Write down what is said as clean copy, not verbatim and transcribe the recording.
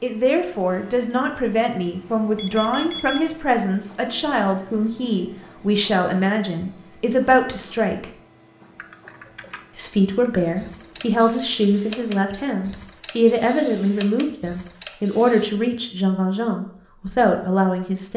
It therefore does not prevent me from withdrawing from his presence a child whom he, we shall imagine, is about to strike. His feet were bare. He held his shoes in his left hand. He had evidently removed them in order to reach Jean Valjean without allowing his